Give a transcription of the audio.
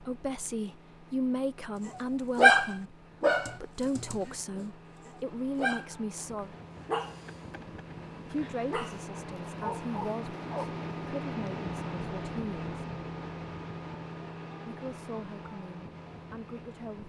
Oh, Bessie, you may come and welcome, but don't talk so. It really makes me sorry. Hugh Draper's assistants, as he was once, could have made themselves what he is. Nicholas saw her come in and greeted her with